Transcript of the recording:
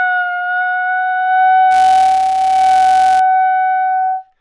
(no speech)